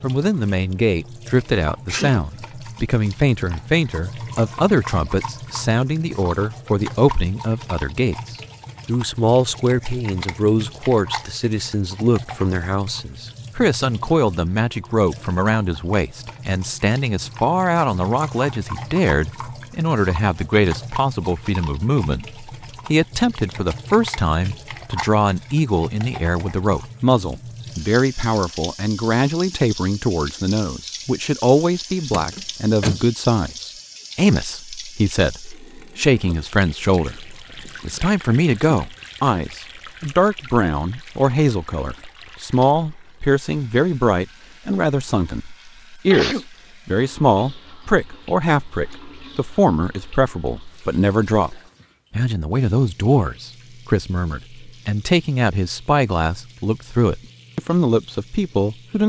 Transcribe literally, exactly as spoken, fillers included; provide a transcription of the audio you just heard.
From within the main gate drifted out the sound, becoming fainter and fainter, of other trumpets sounding the order for the opening of other gates. Through small square panes of rose quartz the citizens looked from their houses. Chris uncoiled the magic rope from around his waist, and standing as far out on the rock ledge as he dared, in order to have the greatest possible freedom of movement, he attempted for the first time to draw an eagle in the air with the rope. Muzzle, very powerful and gradually tapering towards the nose, which should always be black and of a good size. Amos, he said, shaking his friend's shoulder, it's time for me to go. Eyes, dark brown or hazel color, small, piercing, very bright, and rather sunken. Ears, very small, prick or half prick. The former is preferable, but never drop. Imagine the weight of those doors, Chris murmured, and taking out his spyglass, looked through it. From the lips of people who do